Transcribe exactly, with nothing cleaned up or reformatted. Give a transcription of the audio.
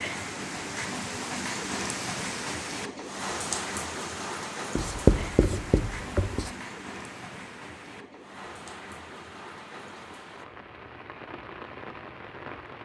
(no speech)